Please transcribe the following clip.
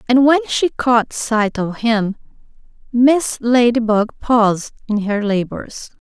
and when she caught sight of him, Miss Ladybug paused in her labors.